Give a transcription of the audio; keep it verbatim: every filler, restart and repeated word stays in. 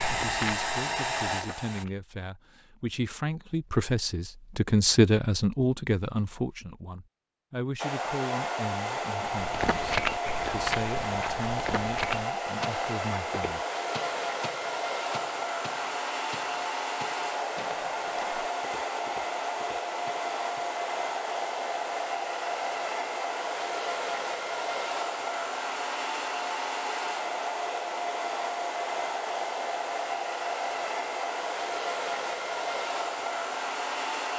because he has great difficulties attending the affair, which he frankly professes to consider as an altogether unfortunate one. I wish you to call on M in confidence, to say I intend to make her an offer of my hand.